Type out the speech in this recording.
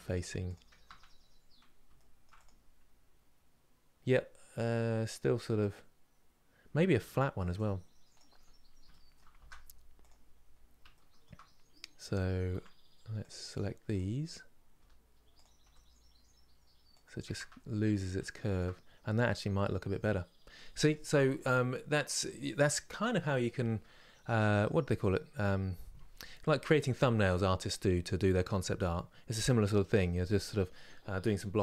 facing. Yep, still sort of, maybe a flat one as well. So let's select these. So it just loses its curve, and that actually might look a bit better. See, so that's kind of how you can, what do they call it? Like creating thumbnails artists do to do their concept art. It's a similar sort of thing. You're just sort of doing some block